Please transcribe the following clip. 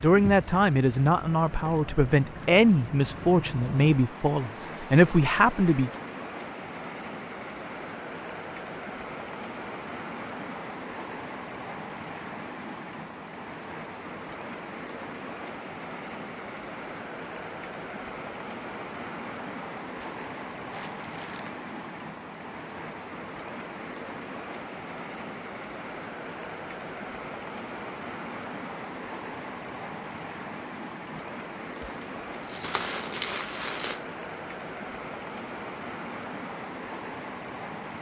During that time, it is not in our power to prevent any misfortune that may befall us. And if we happen to be